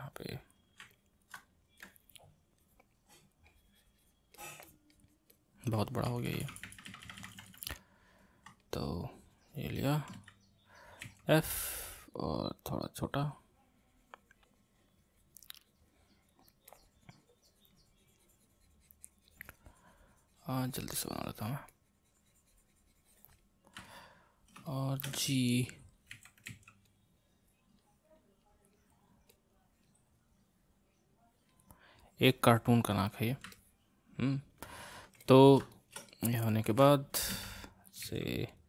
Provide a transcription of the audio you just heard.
apa ya? बहुत बड़ा हो गया ये। तो ये लिया F और थोड़ा छोटा, जल्दी से बना लेता हूँ मैं। और G एक कार्टून का नाक है ये। तो ये होने के बाद से